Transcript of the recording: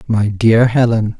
My dear Helen,